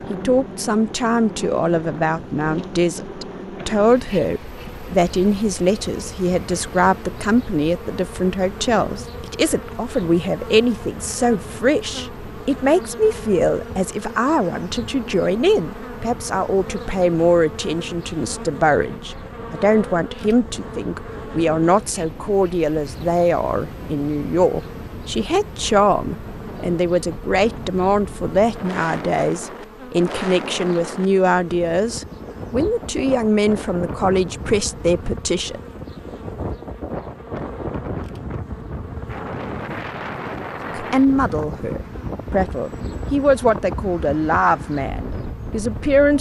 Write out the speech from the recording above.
He talked some time to Olive about Mount Desert, told her that in his letters he had described the company at the different hotels. It isn't often we have anything so fresh. It makes me feel as if I wanted to join in. Perhaps I ought to pay more attention to Mr. Burridge. I don't want him to think we are not so cordial as they are in New York. She had charm, and there was a great demand for that nowadays in connection with new ideas. When the two young men from the college pressed their petition, and muddle her, prattle. He was what they called a live man. His appearance